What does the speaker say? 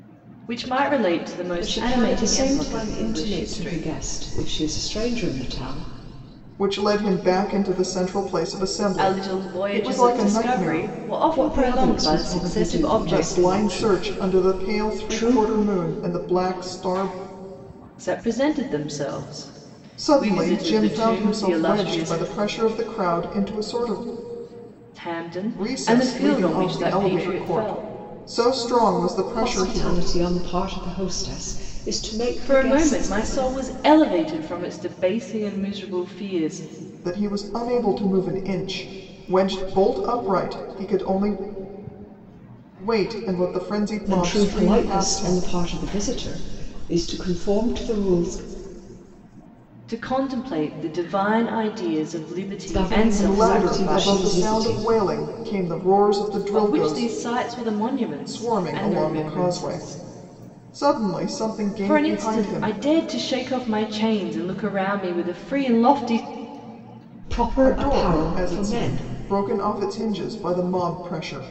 which might relate to the most animating epoch of English history. Guest, if she is a stranger in the town, which led him back into the central place of assembly. Our little voyages of discovery were often prolonged by the successive objects. A blind search under the pale three-quarter moon and the black star that presented themselves. Suddenly, Jim found himself wedged by the pressure of the crowd into a sort of Hampden and the field on which that Patriot fell. So strong was the pressure hospitality on the part of the hostess is to make for a moment my soul was elevated from its debasing and miserable fears. That he was unable to move an inch. Wedged bolt upright, he could only wait and let the frenzied mob scream past him. True politeness on the part of the visitor is to conform to the rules, to contemplate the divine ideas of liberty and self-sacrifice. Above the sound of wailing came the roars of the drill ghosts, of which these sites were the monuments, swarming along the causeway. Suddenly, something gained behind him. For an instant, I dared to shake off my chains and look around me with a free and lofty proper apparel for men, broken off its hinges by the mob pressure.